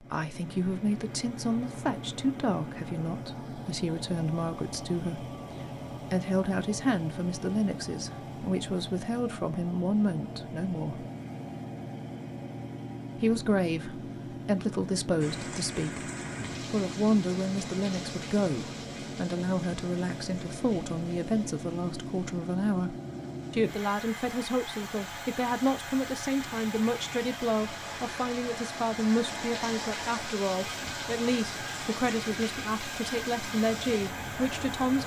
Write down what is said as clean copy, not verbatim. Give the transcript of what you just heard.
I think you have made the tints on the thatch too dark, have you not? As he returned Margaret's to her, and held out his hand for Mr. Lennox's, which was withheld from him 1 moment, no more. He was grave, and little disposed to speak, full of wonder where Mr. Lennox would go, and allow her to relax into thought on the events of the last quarter of an hour. The lad and fed his hopes a little, if there had not come at the same time the much-dreaded blow of finding that his father must be a bankrupt after all. At least, the creditors must be asked to take less than their due, which to Tom's